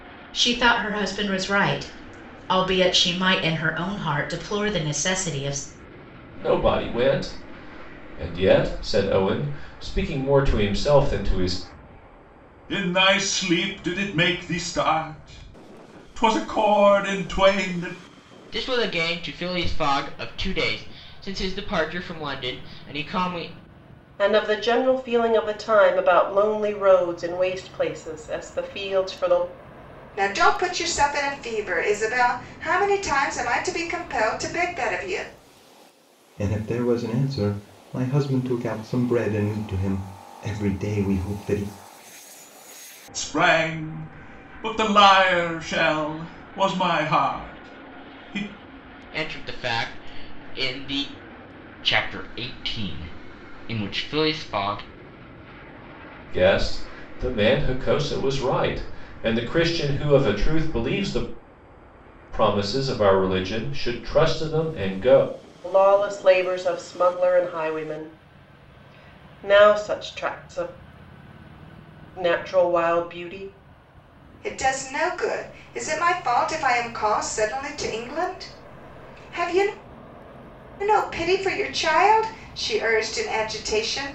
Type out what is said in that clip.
She thought her husband was right, albeit she might in her own heart deplore the necessity of... Nobody went. And yet, said Owen, speaking more to himself than to his... In thy sleep did it make thee start? 'Twas a cord in twain that... This was again to Phileas Fogg of 2 days since his departure from London, and he calmly... And of the general feeling of the time about lonely roads and waste places, as the fields for the... Now don't put yourself in a fever, Isabel. How many times am I to be compelled to beg that of you? And if there was an answer, my husband took out some bread and meat to him. Every day we hoped that he... Sprang, but the lyre shell was my heart. He entered the fact in the... Chapter 18, in which Phileas Fogg... Yes, the man Hokosa was right. And the Christian who of a truth believes the promises of our religion should trust in them and go. Lawless labors of smuggler and highwayman. Now such tracts of natural wild beauty. It does no good. Is it my fault if I am called suddenly to England? Have you no pity for your child? She urged in agitation.